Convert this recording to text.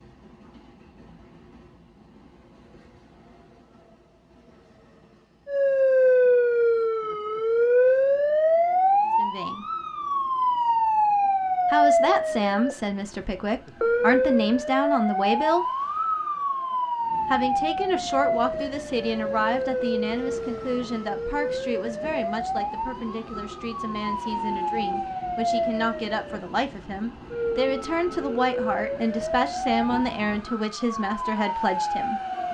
How is that, Sam? Said Mr. Pickwick. Aren't the names down on the waybill? Having taken a short walk through the city and arrived at the unanimous conclusion that Park Street was very much like the perpendicular streets a man sees in a dream, which he cannot get up for the life of him, they returned to the White Hart and dispatched Sam on the errand to which his master had pledged him.